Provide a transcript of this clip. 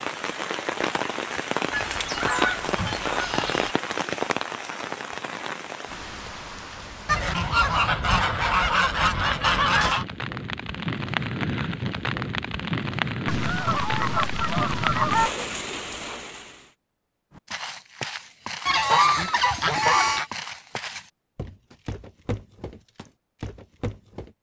(no speech)